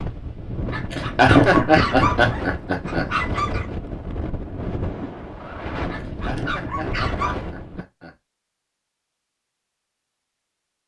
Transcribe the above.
(no speech)